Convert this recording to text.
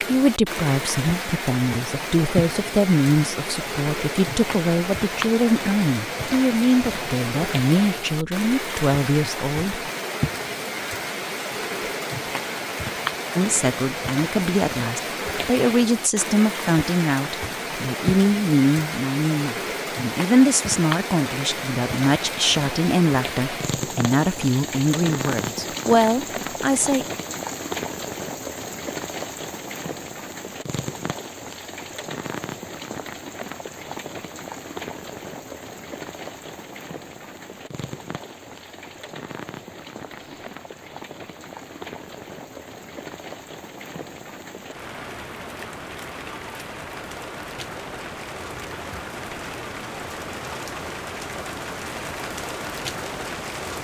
You would deprive some of the families of 2/3 of their means of support if you took away what the children earn. Do you mean that they're not any children 12 years old? We settled amicably at last by a rigid system of counting out by ini, mini, mani, ma. And even this was not accomplished without much shouting and laughter and not a few angry words. Well, I say...